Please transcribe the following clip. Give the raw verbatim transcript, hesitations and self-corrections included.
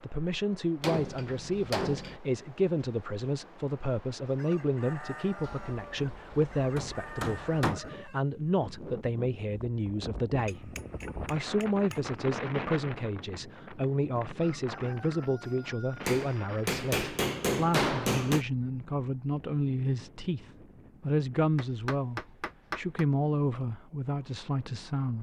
The permission to write and receive letters is given to the prisoners for the purpose of enabling them to keep up a connection with their respectable friends, and not that they may hear the news of the day. I saw my visitors in the prison cages, only our faces being visible to each other through a narrow slit. The flash of the vision uncovered not only his teeth, but his gums as well, shook him all over without the slightest sound.